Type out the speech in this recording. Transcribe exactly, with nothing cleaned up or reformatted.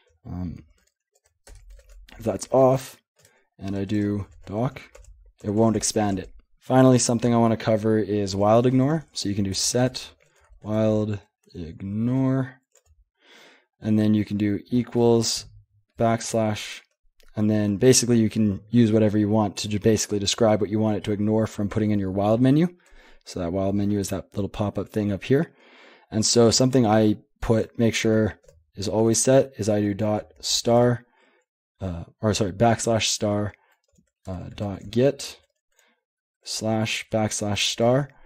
Um, if that's off and I do dock, it won't expand it. Finally, something I want to cover is wild ignore. So you can do set wild ignore, and then you can do equals backslash, and then basically you can use whatever you want to basically describe what you want it to ignore from putting in your wild menu. So that wild menu is that little pop-up thing up here. And so something I put, make sure is always set, is I do dot star, uh, or sorry, backslash star uh, dot get slash backslash star.